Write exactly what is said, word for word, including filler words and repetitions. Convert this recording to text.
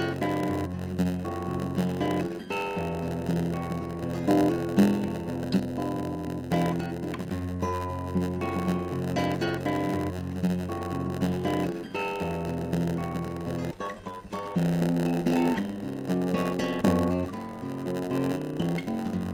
(no speech)